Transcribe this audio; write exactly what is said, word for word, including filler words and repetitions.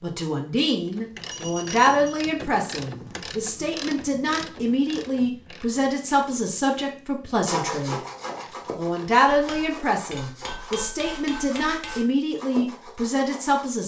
But to Undine, though undoubtedly impressive, the statement did not immediately present itself as a subject for pleasantry. Though undoubtedly impressive, the statement did not immediately present itself as a